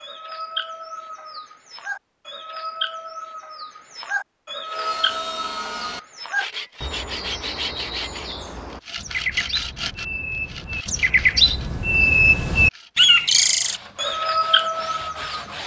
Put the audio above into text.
(no speech)